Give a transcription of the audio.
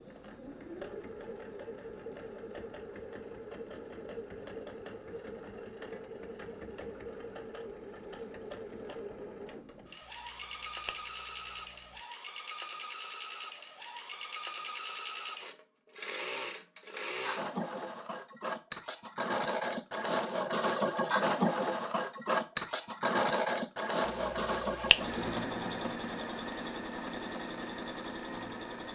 (no speech)